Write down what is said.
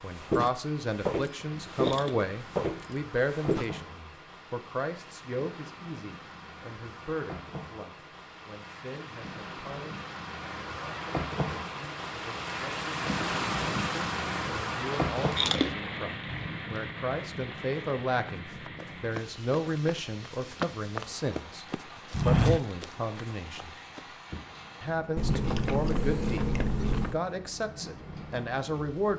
When crosses and afflictions come our way, we bear them patiently, for Christ's yoke is easy and his burden is light. When sin has been punished and the consequences received the expected end, Christians can endure all things in Christ. Where Christ and faith are lacking, there is no remission or covering of sins, but only condemnation. If it happens to perform a good deed, God accepts it, and as a reward